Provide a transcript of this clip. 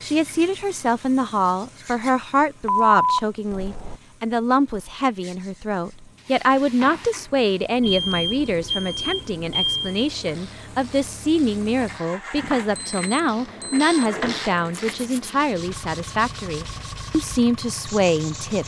She had seated herself in the hall, for her heart throbbed chokingly, and the lump was heavy in her throat. Yet I would not dissuade any of my readers from attempting an explanation of this seeming miracle, because up till now, none has been found which is entirely satisfactory. It seemed to sway and tip